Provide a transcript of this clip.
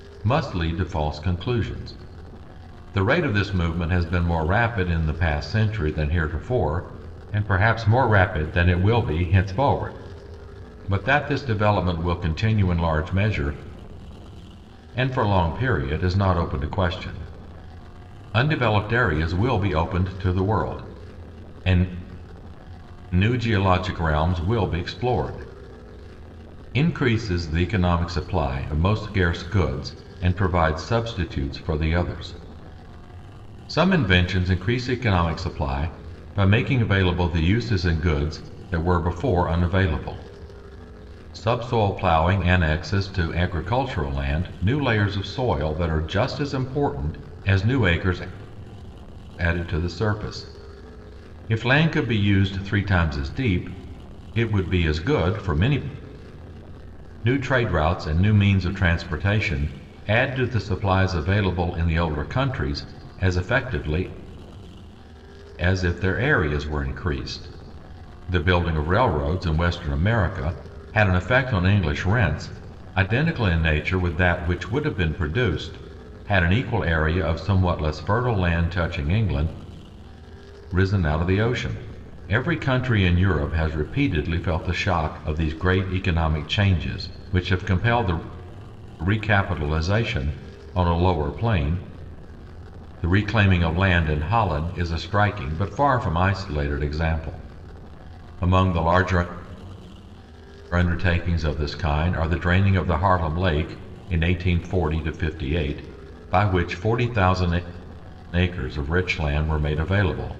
must lead to false conclusions. The rate of this movement has been more rapid in the past century than heretofore, and perhaps more rapid than it will be henceforward. But that this development will continue in large measure and for a long period is not open to question. Undeveloped areas will be opened to the world, and new geologic realms will be explored. Increases the economic supply of most scarce goods and provides substitutes for the others. Some inventions increase economic supply by making available the uses and goods that were before unavailable. Subsoil plowing annexes to agricultural land new layers of soil that are just as important as new acres added to the surface. If land could be used 3 times as deep, it would be as good for many. New trade routes and new means of transportation add to the supplies available in the older countries as effectively as if their areas were increased. The building of railroads in Western America had an effect on English rents identical in nature with that which would have been produced had an equal area of somewhat less fertile land touching England risen out of the ocean. Every country in Europe has repeatedly felt the shock of these great economic changes, which have compelled the recapitalization on a lower plane. The reclaiming of land in Holland is a striking but far from isolated example. Among the larger undertakings of this kind are the draining of the Haarlem Lake in 1840–58, by which 40,000 acres of rich land were made available,